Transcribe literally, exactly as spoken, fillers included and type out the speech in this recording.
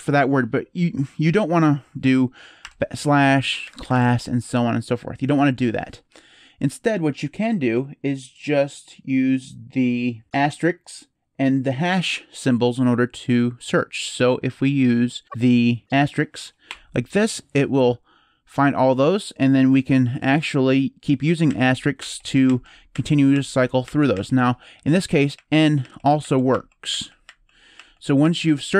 for that word, but you, you don't want to do slash class and so on and so forth. You don't want to do that. Instead, what you can do is just use the asterisks and the hash symbols in order to search. So if we use the asterisks like this, it will find all those, and then we can actually keep using asterisks to continue to cycle through those. Now, in this case, N also works. So once you've searched